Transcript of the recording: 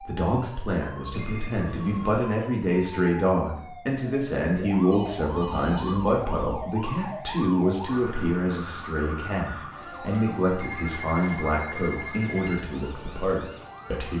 The dog's plan was to pretend to be but an everyday stray dog, and to this end he rolled several times in a mud puddle. The cat, too, was to appear as a stray cat, and neglected his fine black coat in order to look the part. But he